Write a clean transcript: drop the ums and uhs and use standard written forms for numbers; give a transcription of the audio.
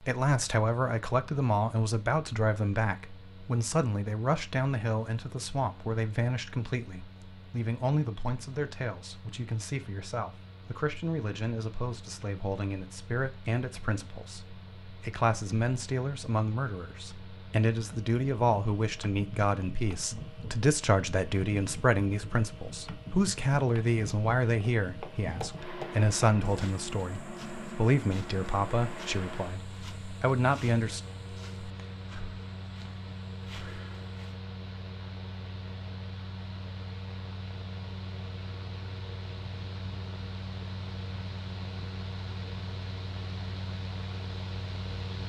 At last, however, I collected them all and was about to drive them back, when suddenly they rushed down the hill into the swamp where they vanished completely, leaving only the points of their tails, which you can see for yourself. The Christian religion is opposed to slaveholding in its spirit and its principles. It classes men stealers among murderers, and it is the duty of all who wish to meet God in peace to discharge that duty in spreading these principles. "Whose cattle are these and why are they here?" he asked, and his son told him the story. "Believe me, dear Papa," she replied, "I would not be